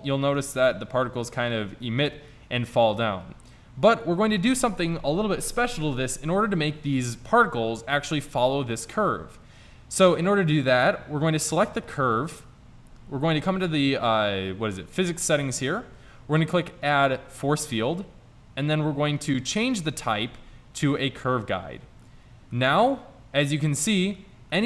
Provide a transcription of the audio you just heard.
you'll notice that the particles kind of emit and fall down. But we're going to do something a little bit special to this in order to make these particles actually follow this curve. So in order to do that, we're going to select the curve. We're going to come to the, physics settings here. We're going to click Add Force Field, and then we're going to change the type to a curve guide. Now, as you can see,